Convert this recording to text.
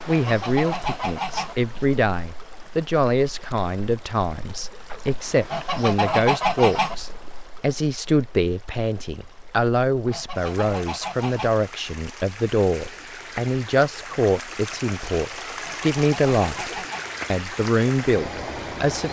We have real picnics every day, the jolliest kind of times, except when the ghost walks." As he stood there panting, a low whisper rose from the direction of the door, and he just caught its import. "Give me the light." Had the room built a